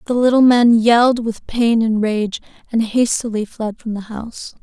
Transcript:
The little man yelled with pain and rage and hastily fled from the house.